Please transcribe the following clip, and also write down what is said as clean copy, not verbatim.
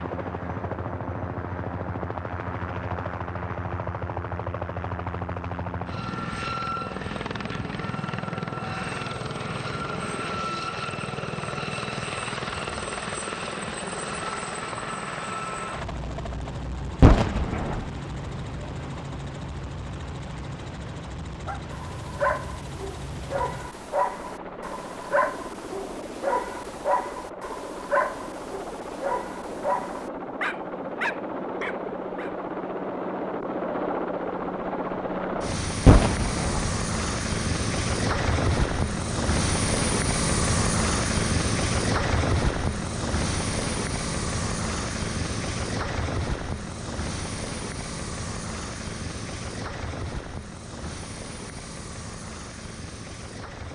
(no speech)